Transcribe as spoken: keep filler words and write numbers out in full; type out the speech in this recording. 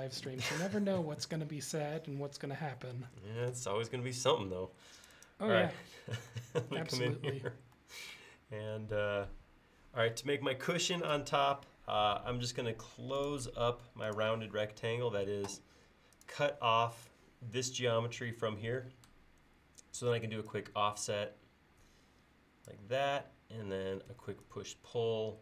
live streams. You never know what's going to be said and what's going to happen. Yeah, it's always going to be something, though. Oh, all yeah. Right. Let me Absolutely. Come in here. And, uh, all right, to make my cushion on top, uh, I'm just going to close up my rounded rectangle. That is, cut off this geometry from here. So then I can do a quick offset like that, and then a quick push-pull